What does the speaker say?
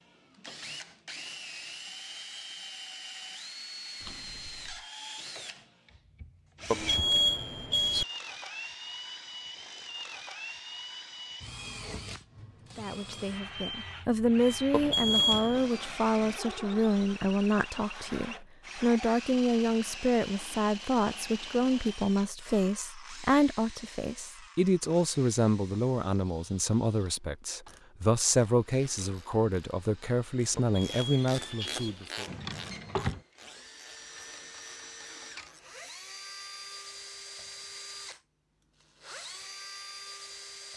That which they have been. Of the misery and the horror which follow such a ruin I will not talk to you, nor darken your young spirit with sad thoughts which grown people must face, and ought to face. Idiots also resemble the lower animals in some other respects. Thus several cases are recorded of their carefully smelling every mouthful of food before.